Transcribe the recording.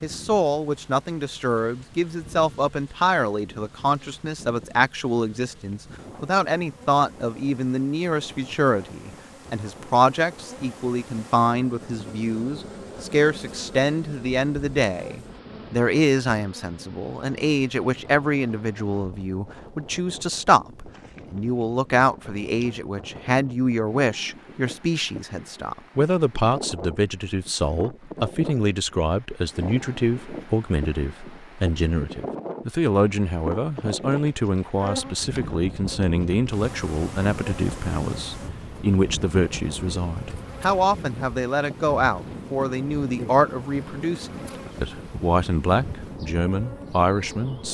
His soul, which nothing disturbs, gives itself up entirely to the consciousness of its actual existence without any thought of even the nearest futurity, and his projects, equally confined with his views, scarce extend to the end of the day. There is, I am sensible, an age at which every individual of you would choose to stop, and you will look out for the age at which, had you your wish, your species had stopped. Whether the parts of the vegetative soul are fittingly described as the nutritive, augmentative, and generative. The theologian, however, has only to inquire specifically concerning the intellectual and appetitive powers, in which the virtues reside. How often have they let it go out before they knew the art of reproducing it? White and black, German, Irishman,